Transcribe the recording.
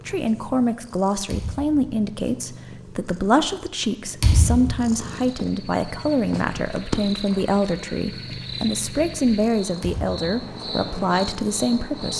Poetry in Cormac's glossary plainly indicates that the blush of the cheeks is sometimes heightened by a coloring matter obtained from the elder tree, and the sprigs and berries of the elder were applied to the same purpose.